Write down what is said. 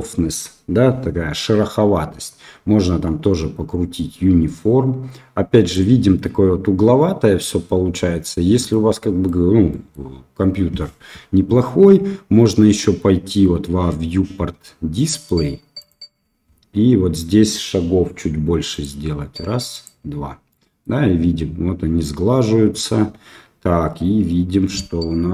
да, такая шероховатость. Можно там тоже покрутить uniform. Опять же, видим, такое вот угловатое все получается. Если у вас как бы компьютер неплохой, можно еще пойти вот во viewport display и вот здесь шагов чуть больше сделать. Раз, два. Да, и видим, вот они сглаживаются. Так, и видим, что у нас